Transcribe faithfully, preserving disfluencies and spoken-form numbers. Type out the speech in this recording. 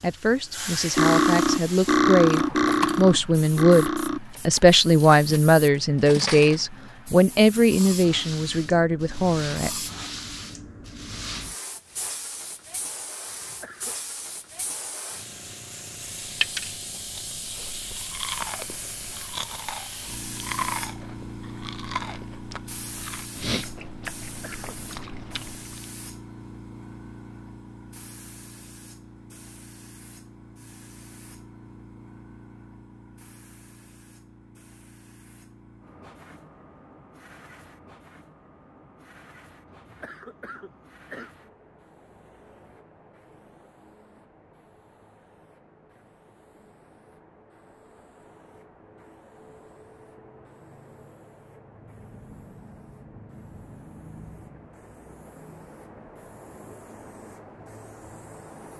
At first, Missus Halifax had looked grave. Most women would, especially wives and mothers in those days, when every innovation was regarded with horror at